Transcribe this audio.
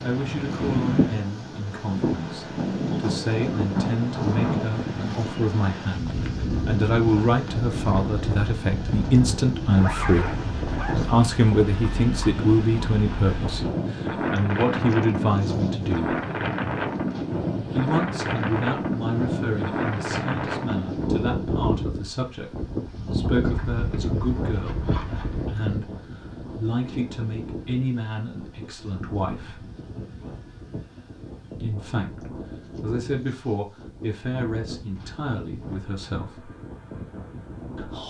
I wish you to call on N in confidence, to say I intend to make her an offer of my hand, and that I will write to her father to that effect the instant I am free, and ask him whether he thinks it will be to any purpose, and what he would advise me to do. He once, and without my referring in the slightest manner to that part of the subject, spoke of her as a good girl, and likely to make any man an excellent wife. In fact, as I said before, the affair rests entirely with herself.